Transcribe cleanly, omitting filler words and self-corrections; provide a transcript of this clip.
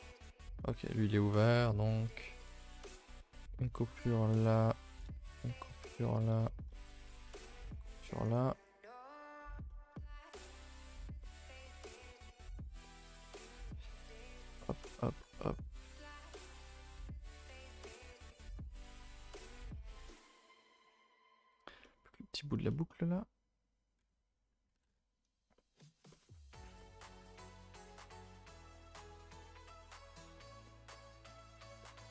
Ok, lui il est ouvert, donc une coupure là, une coupure là, sur là. Hop, hop, hop. Le petit bout de la boucle là.